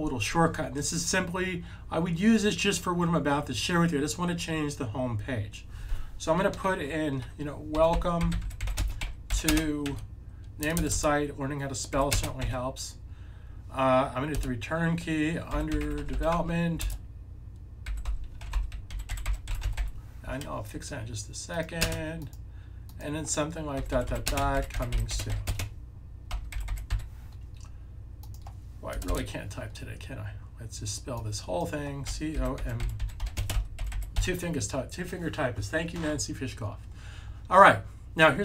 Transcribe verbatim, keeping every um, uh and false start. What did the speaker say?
little shortcut. This is simply, I would use this just for what I'm about to share with you. I just want to change the home page. So I'm going to put in, you know, welcome to name of the site. Learning how to spell certainly helps. Uh, I'm going to hit the return key under development. And I'll fix that in just a second. And then something like dot, dot, dot, coming soon. Well, I really can't type today, can I? Let's just spell this whole thing, C O M. Two fingers type, two finger typist. Thank you, Nancy Fishkoff. All right, now here's